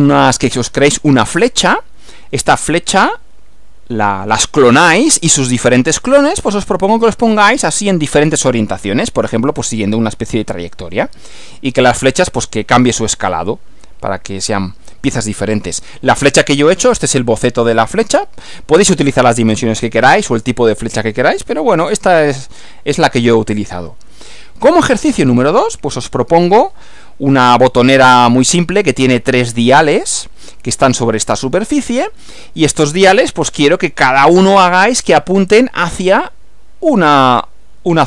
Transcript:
que os creéis una flecha. Esta flecha las clonáis y sus diferentes clones, pues os propongo que los pongáis así en diferentes orientaciones, por ejemplo, pues siguiendo una especie de trayectoria, y que las flechas, pues que cambie su escalado para que sean piezas diferentes. La flecha que yo he hecho, este es el boceto de la flecha. Podéis utilizar las dimensiones que queráis o el tipo de flecha que queráis, pero bueno, esta es la que yo he utilizado. Como ejercicio número 2, pues os propongo una botonera muy simple que tiene 3 diales que están sobre esta superficie, y estos diales pues quiero que cada uno hagáis que apunten hacia una